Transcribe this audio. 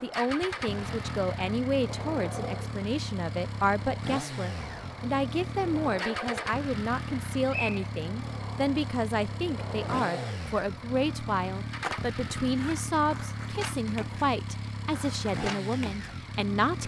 The only things which go any way towards an explanation of it are but guesswork, and I give them more because I would not conceal anything than because I think they are for a great while. But between his sobs, kissing her quite as if she had been a woman, and not